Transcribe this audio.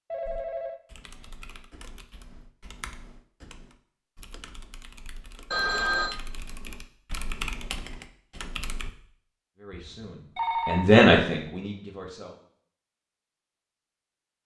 Very soon. And then I think we need to give ourselves